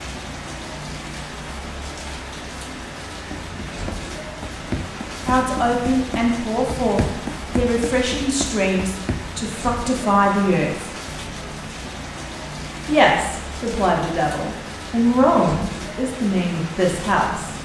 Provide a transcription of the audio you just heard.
Clouds open and pour forth their refreshing streams to fructify the earth. Yes, replied the devil, and Rome is the name of this house.